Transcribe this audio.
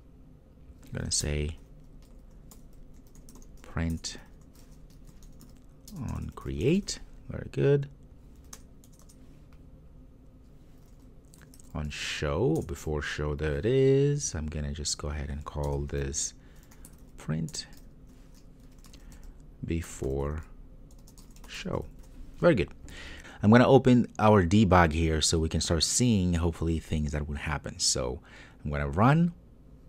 I'm gonna say print on create. Very good. On show, before show, there it is. I'm gonna just go ahead and call this print before show. Very good. I'm gonna open our debug here so we can start seeing hopefully things that would happen. So I'm gonna run